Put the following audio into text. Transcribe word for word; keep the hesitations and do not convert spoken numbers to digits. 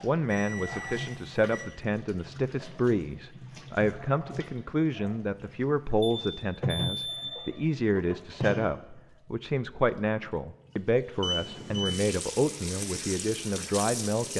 One man was sufficient to set up the tent in the stiffest breeze. I have come to the conclusion that the fewer poles the tent has, the easier it is to set up, which seems quite natural. He begged for us and were made of oatmeal with the addition of dried milk and